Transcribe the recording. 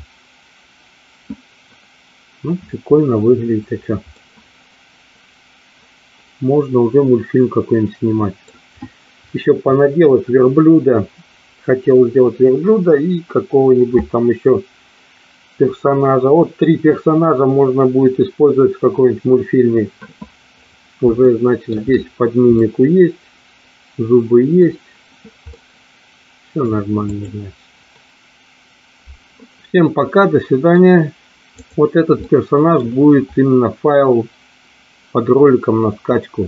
Ну, прикольно выглядит. А что? Можно уже мультфильм какой-нибудь снимать. Еще понаделать верблюда. Хотел сделать верблюда и какого-нибудь там еще персонажа. Вот 3 персонажа можно будет использовать в каком-нибудь мультфильме. Уже, значит, здесь под мимику есть. Зубы есть. Все нормально, значит. Всем пока, до свидания. Вот этот персонаж будет именно файл под роликом на скачку.